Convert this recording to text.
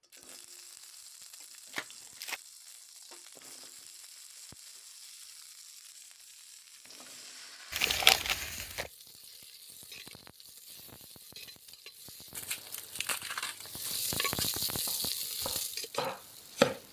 (no speech)